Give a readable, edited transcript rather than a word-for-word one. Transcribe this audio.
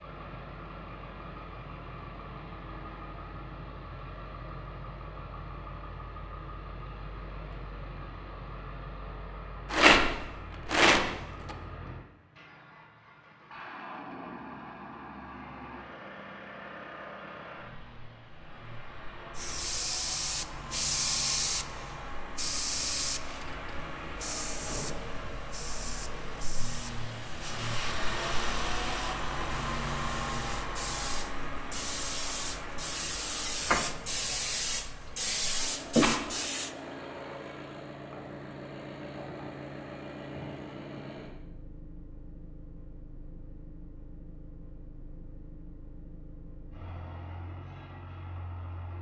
(no speech)